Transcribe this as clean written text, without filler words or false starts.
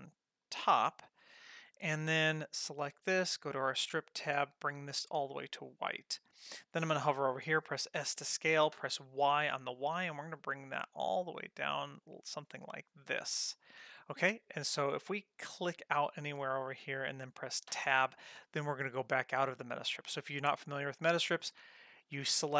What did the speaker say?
top, and then select this, go to our strip tab, bring this all the way to white. Then I'm going to hover over here, press S to scale, press Y on the Y, and we're going to bring that all the way down, something like this. Okay, and so if we click out anywhere over here and then press tab, then we're going to go back out of the meta strip. So if you're not familiar with meta strips, you select